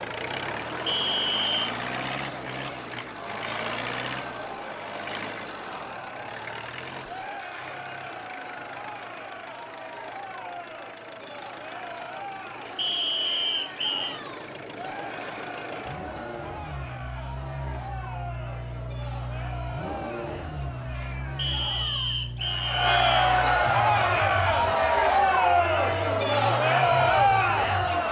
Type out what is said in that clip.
(no speech)